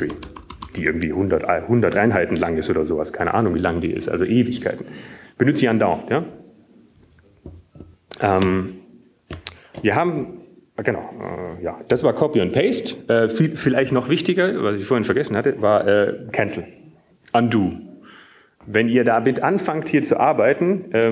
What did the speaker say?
die irgendwie 100 Einheiten lang ist oder sowas, keine Ahnung, wie lang die ist, also Ewigkeiten. Benutze ich andauernd, ja? Wir haben, ja, das war Copy und Paste. Vielleicht noch wichtiger, was ich vorhin vergessen hatte, war Cancel, Undo. Wenn ihr damit anfangt, hier zu arbeiten,